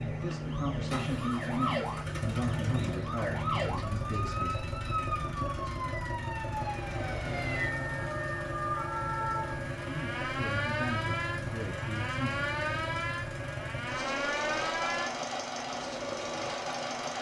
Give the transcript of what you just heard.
This conversation can be finished. I'm going to help you retire.